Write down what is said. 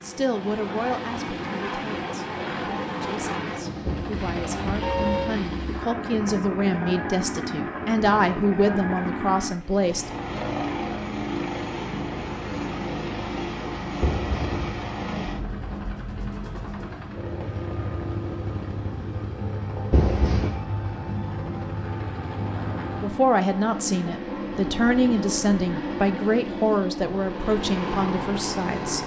Still, what a royal aspect he retains! Jasons, who by his heart and cunning the Colchians of the Ram made destitute, and I, who with them on the cross am placed, before I had not seen it, the turning and descending by great horrors that were approaching upon divers sides.